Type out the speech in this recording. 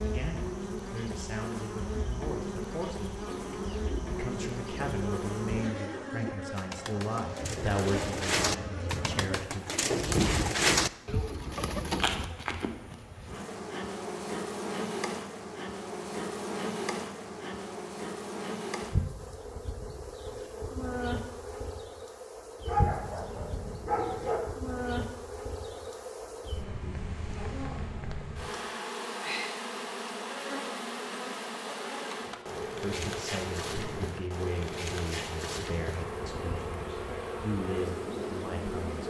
Again, hearing the sound of the horses. It comes from the cabin where the remains of Frankenstein still lie. Thou witness the cherished. First excited, who gave way to despair at this vision. You live life on this